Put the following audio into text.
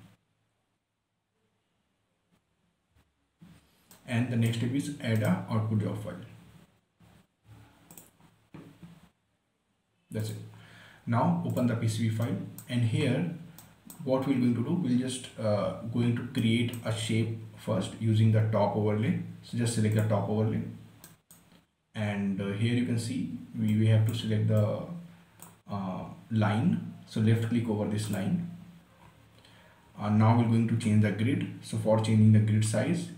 And the next step is add a output job file. That's it. Now open the PCB file, and here what we're going to do, we'll just going to create a shape first using the top overlay. So just select the top overlay, and here you can see we have to select the line. So left click over this line. Now we're going to change the grid. So for changing the grid size,